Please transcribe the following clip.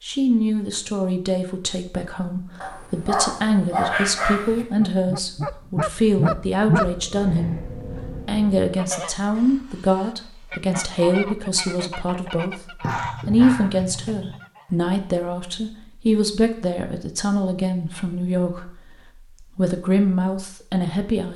She knew the story Dave would take back home, the bitter anger that his people and hers would feel at the outrage done him. Anger against the town, the guard, against Hale because he was a part of both, and even against her. Night thereafter, he was back there at the tunnel again from New York, with a grim mouth and a happy eye.